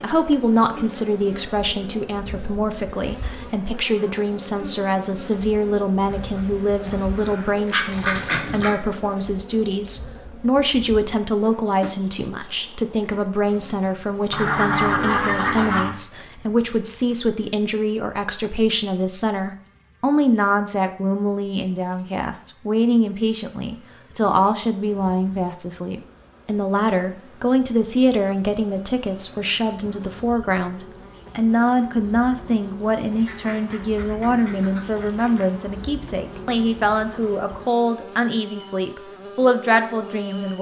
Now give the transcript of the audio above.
I hope you will not consider the expression too anthropomorphically and picture the dream censor as a severe little mannequin who lives in a little brain chamber and there performs his duties, nor should you attempt to localize him too much, to think of a brain center from which his censoring influence emanates, and which would cease with the injury or extirpation of his center. Only nod sat gloomily and downcast, waiting impatiently till all should be lying fast asleep. In the latter, going to the theater and getting the tickets were shoved into the foreground, and Nod could not think what in his turn to give the watermelon for remembrance and a keepsake. He fell into a cold, uneasy sleep, full of dreadful dreams and